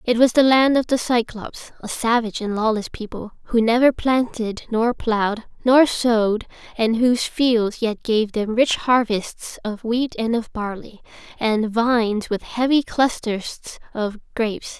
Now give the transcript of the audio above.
It was the land of the Cyclops, a savage and lawless people, who never planted, nor plowed, nor sowed, and whose fields yet gave them rich harvests of wheat and of barley, and vines with heavy clusters of grapes.